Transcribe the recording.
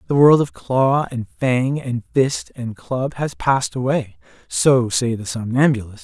The world of claw and fang and fist and club has passed away, so say the somnambulists.